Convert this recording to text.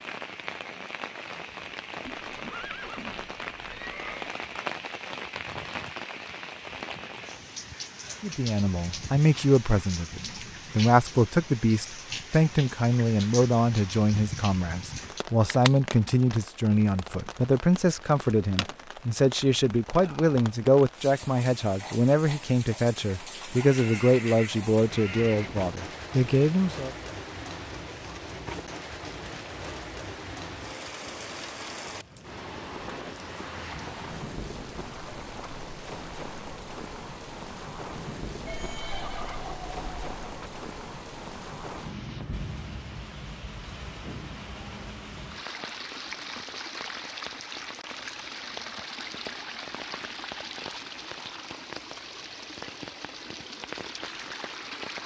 Eat the animal, I make you a present of it. The rascal took the beast, thanked him kindly, and rode on to join his comrades, while Simon continued his journey on foot. But the princess comforted him, and said she should be quite willing to go with Jack my Hedgehog whenever he came to fetch her, because of the great love she bore to her dear old father. He gave himself